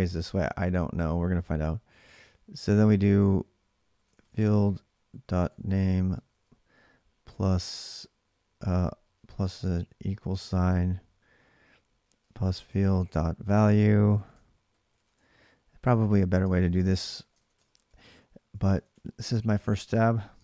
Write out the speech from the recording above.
Is this way? I don't know. We're going to find out. So then we do field.name plus an equal sign plus field.value. Probably a better way to do this, but this is my first tab.